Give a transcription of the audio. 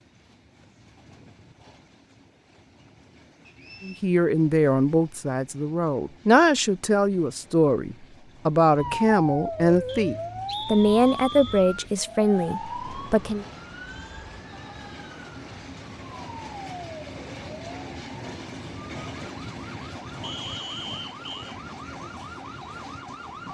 Here and there on both sides of the road. Now I shall tell you a story about a camel and a thief. The man at the bridge is friendly, but can...